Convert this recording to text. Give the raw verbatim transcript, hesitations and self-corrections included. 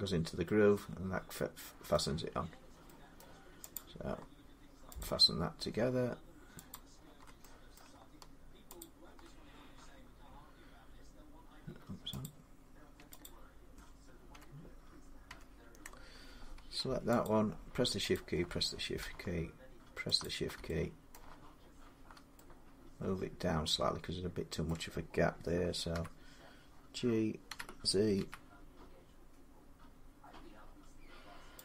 goes into the groove, and that f fastens it on. So fasten that together. Select that one, press the shift key, press the shift key, press the shift key, move it down slightly because there's a bit too much of a gap there, so G, Z,